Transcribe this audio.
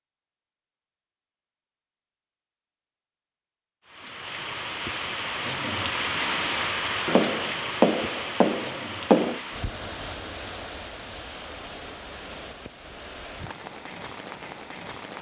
(no speech)